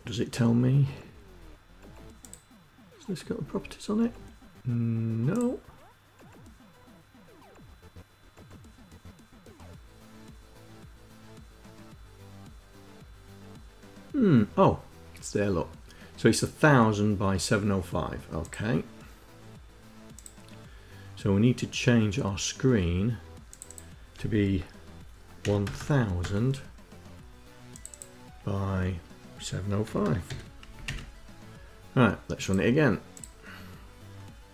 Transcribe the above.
Does it tell me? Has this got the properties on it? No. Oh, it's there, look. So it's 1000 by 705. Okay. So we need to change our screen to be 1000 by 705. Right, let's run it again.